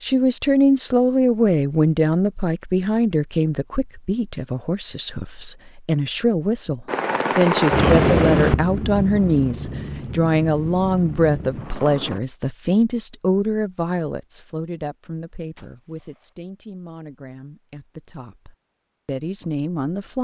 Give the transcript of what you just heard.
She was turning slowly away when down the pike behind her came the quick beat of a horse's hoofs and a shrill whistle. Then she spread the letter out on her knees, drawing a long breath of pleasure as the faintest odor of violets floated up from the paper with its dainty monogram at the top. Betty's name on the